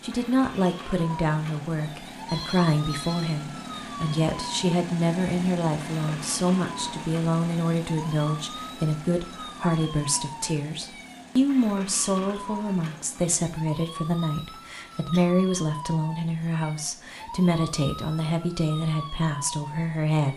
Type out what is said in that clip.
She did not like putting down her work and crying before him, and yet she had never in her life longed so much to be alone in order to indulge in a good, hearty burst of tears. A few more sorrowful remarks, they separated for the night, and Mary was left alone in her house to meditate on the heavy day that had passed over her head.